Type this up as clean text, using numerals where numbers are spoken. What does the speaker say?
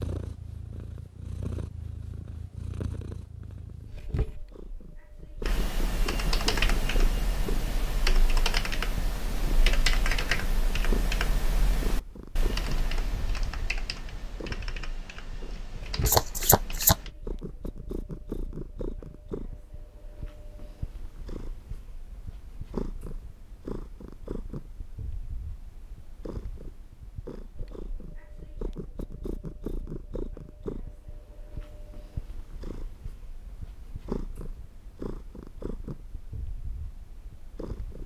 (no speech)